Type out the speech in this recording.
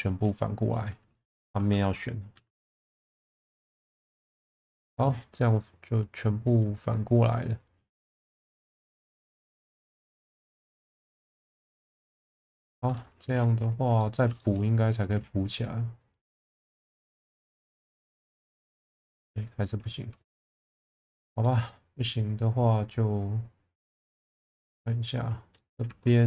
全部反过来，旁边要选。好，这样就全部反过来了。好，这样的话再补应该才可以补起来。还是不行。好吧，不行的话就看一下这边。